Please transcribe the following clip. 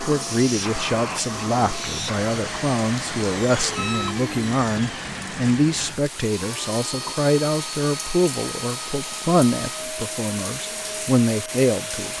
were greeted with shouts of laughter by other clowns who were resting and looking on, and these spectators also cried out their approval or poked fun at the performers when they failed to